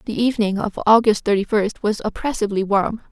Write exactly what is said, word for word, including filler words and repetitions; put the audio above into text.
The evening of August thirty-first was oppressively warm.